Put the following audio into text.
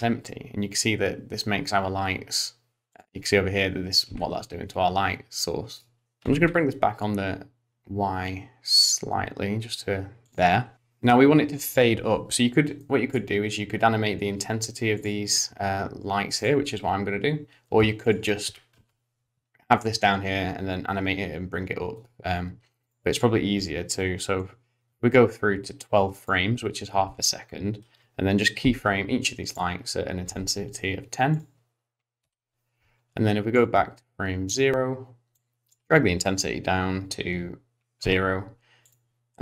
empty. And you can see that this makes our lights, you can see over here that this is what that's doing to our light source. I'm just going to bring this back on the Y slightly, just to there. Now we want it to fade up. So what you could do is you could animate the intensity of these lights here, which is what I'm going to do. Or you could just have this down here and then animate it and bring it up. But it's probably easier to, so we go through to 12 frames, which is half a second, and then just keyframe each of these lights at an intensity of 10. And then if we go back to frame 0, drag the intensity down to 0,